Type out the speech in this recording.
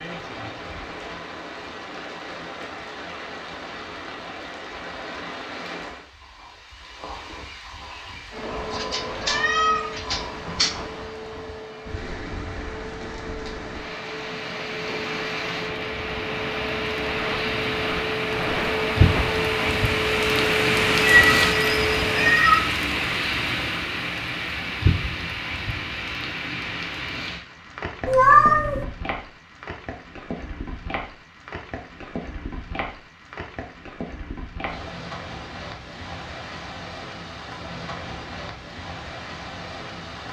(no speech)